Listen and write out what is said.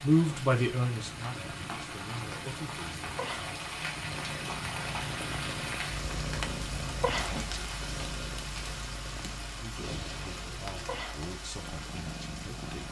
Moved by the earnest matter.